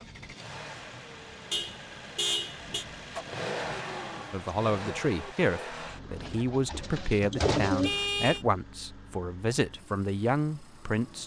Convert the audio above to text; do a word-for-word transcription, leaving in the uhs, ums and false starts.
of the hollow of the tree heareth that he was to prepare the town at once for a visit from the young Prince